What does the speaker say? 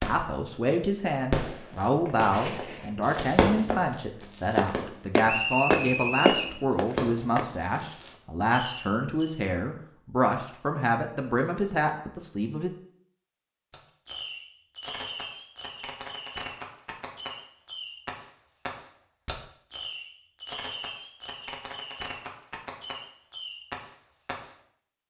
Athos waved his hand, Raoul bowed, and D'Artagnan and Planchet set out. The Gascon gave a last twirl to his mustache, a last turn to his hair, brushed, from habit, the brim of his hat with the sleeve of his